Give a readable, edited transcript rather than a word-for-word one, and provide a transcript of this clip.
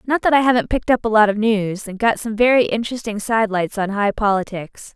Not that I haven't picked up a lot of news and got some very interesting sidelights on high politics.